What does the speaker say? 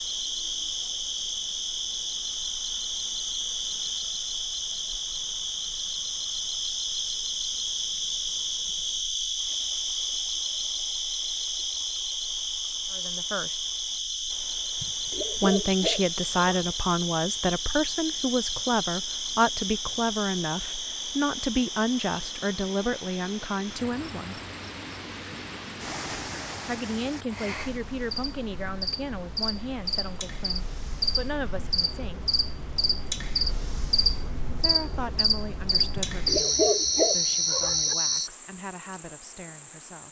Than the first. One thing she had decided upon was that a person who was clever ought to be clever enough not to be unjust or deliberately unkind to anyone. Raggedy Ann can play Peter, Peter, Pumpkin Eater on the piano with one hand, said Uncle Clem, but none of us can sing. Sarah thought Emily understood her feelings, though she was only wax and had a habit of staring herself.